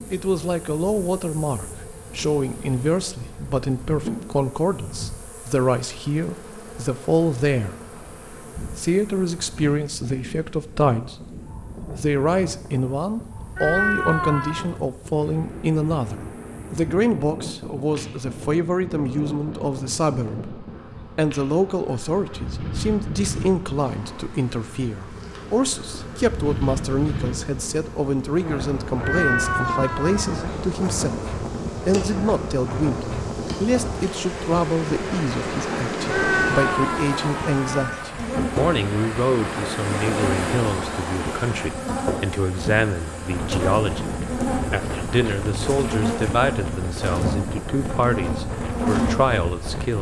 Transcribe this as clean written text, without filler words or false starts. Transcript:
It was like a low water mark, showing inversely, but in perfect concordance, the rise here, the fall there. Theaters experience the effect of tides. They rise in one only on condition of falling in another. The Green Box was the favorite amusement of the suburb, and the local authorities seemed disinclined to interfere. Ursus kept what Master Nicholas had said of intriguers and complaints in high places to himself, and did not tell Gwynplaine, lest it should trouble the ease of his acting by creating anxiety. One morning we rode to some neighboring hills to view the country, and to examine the geology. After dinner the soldiers divided themselves into 2 parties for a trial of skill.